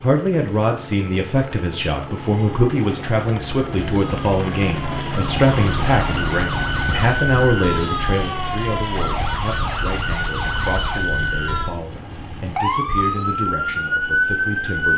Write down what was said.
Hardly had Rod seen the effect of his shot before Mukoki was traveling swiftly toward the fallen game, unstrapping his pack as he ran. And half an hour later the trail of 3 other wolves cut right angles across the water barrier followed him, and disappeared in the direction of the thickly timbered